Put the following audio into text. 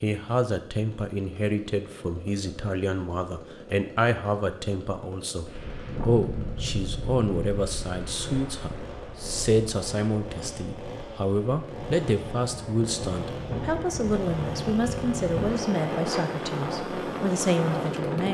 He has a temper inherited from his Italian mother, and I have a temper also. Oh, she's on whatever side suits her, said Sir Simon testily. However, let the first will stand. Help us a little in this. We must consider what is meant by Socrates, or the same individual man.